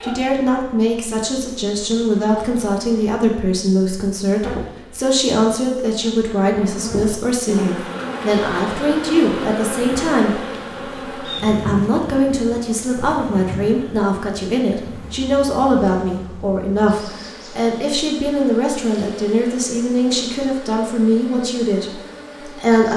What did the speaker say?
She dared not make such a suggestion without consulting the other person most concerned, so she answered that she would write Mrs. Smith or Celia. "Then I've dreamed you at the same time, and I'm not going to let you slip out of my dream now I've got you in it. She knows all about me, or enough, and if she'd been in the restaurant at dinner this evening she could have done for me what you did. And